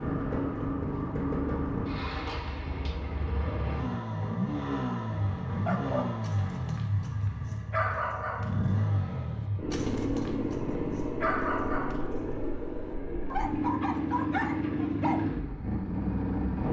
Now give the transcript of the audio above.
(no speech)